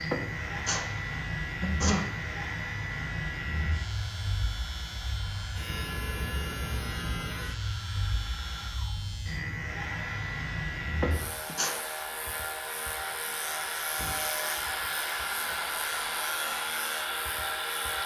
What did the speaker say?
(no speech)